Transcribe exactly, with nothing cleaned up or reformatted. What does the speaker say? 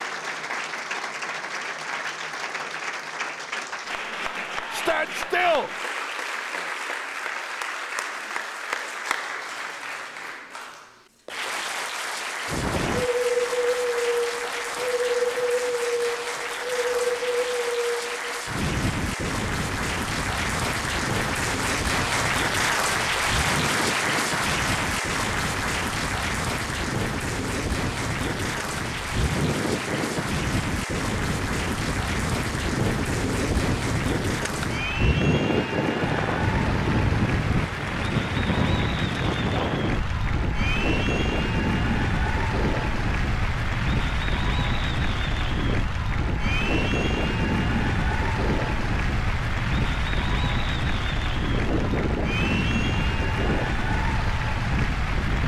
Stand still.